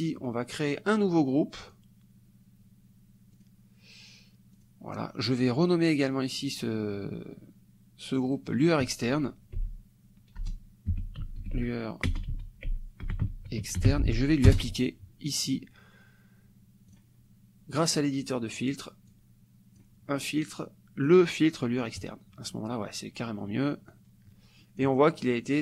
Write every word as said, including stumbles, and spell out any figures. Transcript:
on va créer un nouveau groupe. Voilà, je vais renommer également ici ce, ce groupe lueur externe. Lueur externe, et je vais lui appliquer ici, grâce à l'éditeur de filtre, un filtre, le filtre lueur externe. À ce moment-là, ouais, c'est carrément mieux. Et on voit qu'il a été